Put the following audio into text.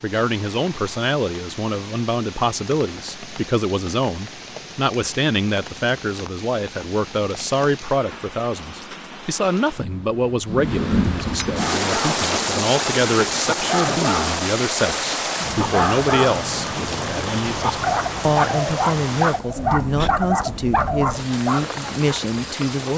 regarding his own personality as one of unbounded possibilities, because it was his own, notwithstanding that the factors of his life had worked out a sorry product for thousands. He saw nothing but what was regular in his discovery and the pretense of an altogether exceptional being of the other sex, before nobody else was as had any existence. Law and performing miracles did not constitute his unique mission to the world.